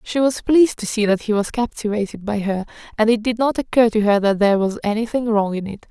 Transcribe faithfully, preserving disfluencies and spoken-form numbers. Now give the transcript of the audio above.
She was pleased to see that he was captivated by her, and it did not occur to her that there was anything wrong in it.